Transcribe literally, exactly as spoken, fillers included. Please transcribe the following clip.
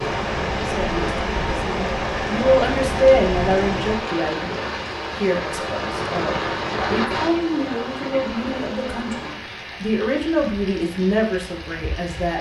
You will understand that I reject the idea here expressed of recalling the original beauty of the country. The original beauty is never so great as that